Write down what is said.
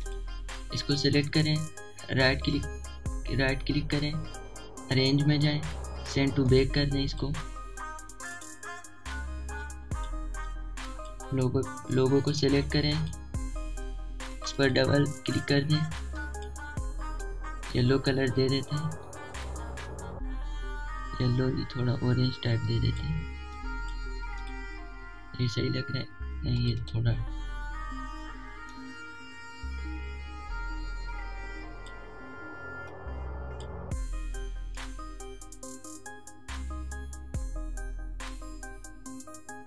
इसको सिलेक्ट करें, right click करें, अरेंज में जाएं, सेंड टू बैक कर दें। इसको लोगो को सिलेक्ट करें, इस पर डबल क्लिक कर दें, येलो कलर दे देते हैं, येलो थोड़ा ऑरेंज टाइप दे देते हैं, ये सही लग रहा है, नहीं ये थोड़ा